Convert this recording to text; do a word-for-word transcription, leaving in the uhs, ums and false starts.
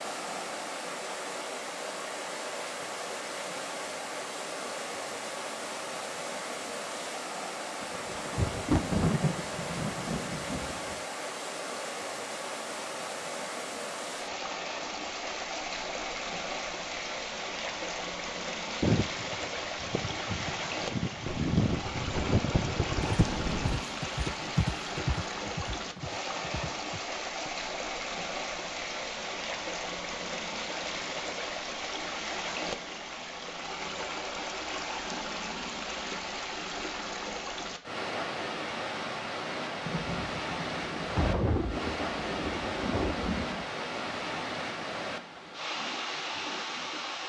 (no speech)